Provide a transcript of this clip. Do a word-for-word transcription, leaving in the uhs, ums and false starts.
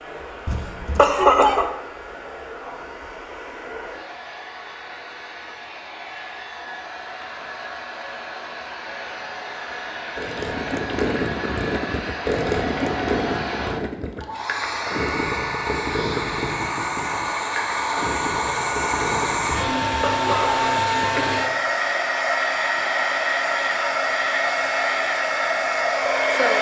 So